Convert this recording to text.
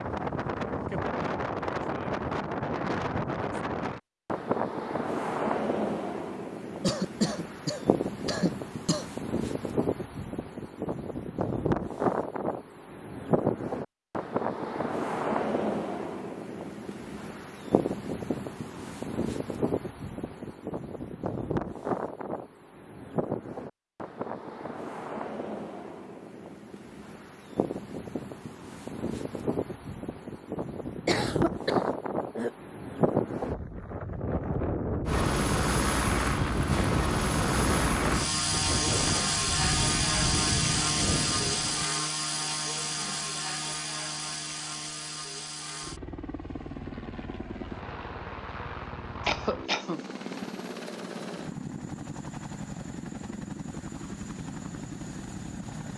(no speech)